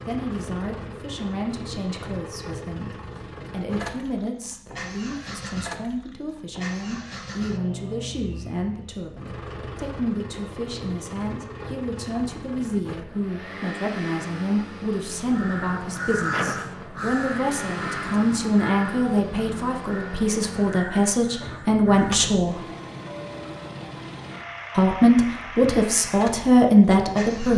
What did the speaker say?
Then he desired the fisherman to change clothes with him, and in a few minutes the caliph was transformed into a fisherman, even to the shoes and the turban. Taking the 2 fish in his hand, he returned to the vizier, who, not recognizing him, would have sent him about his business. When the vessel had come to an anchor, they paid 5 gold pieces for their passage and went ashore. The department would have sought her in that of the